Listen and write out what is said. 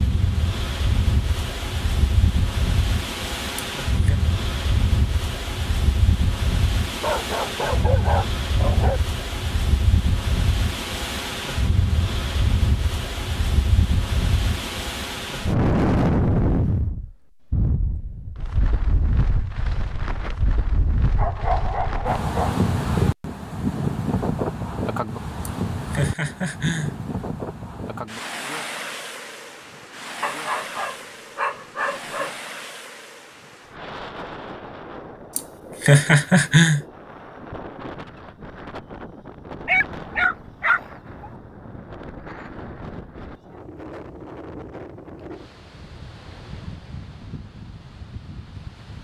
(no speech)